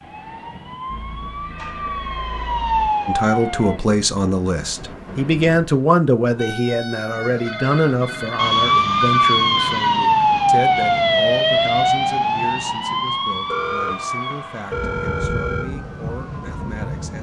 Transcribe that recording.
entitled to a place on the list. He began to wonder whether he had not already done enough for honor in venturing so near. He said that in all the thousands of years since it was built, not a single fact in astronomy or mathematics